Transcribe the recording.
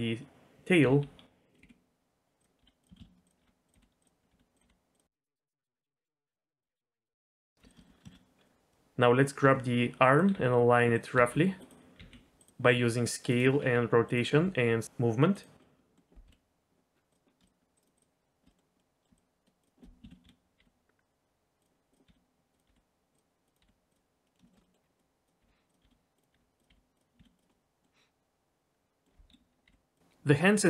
the tail. Now let's grab the arm and align it roughly by using scale and rotation and movement. The hands